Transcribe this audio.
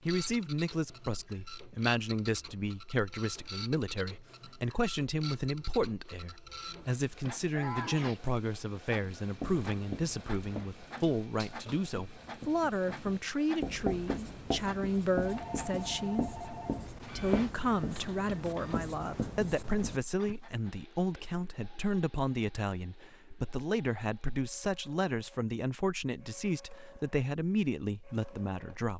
He received Nicholas brusquely, imagining this to be characteristically military, and questioned him with an important air, as if considering the general progress of affairs and approving and disapproving with full right to do so. "Flutter from tree to tree, chattering bird," said she, "till you come to Ratibor, my love." Said that Prince Vasíli and the old count had turned upon the Italian, but the latter had produced such letters from the unfortunate deceased that they had immediately let the matter drop.